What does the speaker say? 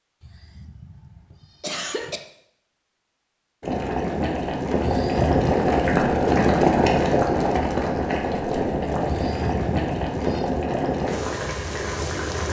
(no speech)